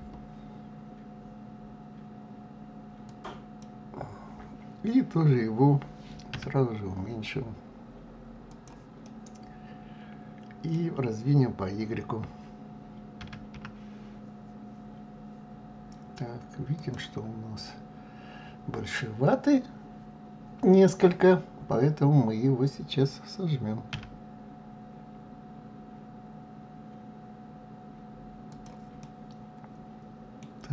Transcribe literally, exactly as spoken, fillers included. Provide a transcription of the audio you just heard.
И тоже его сразу же уменьшим. И раздвинем по Y. Так, видим, что у нас большеватый несколько, поэтому мы его сейчас сожмем.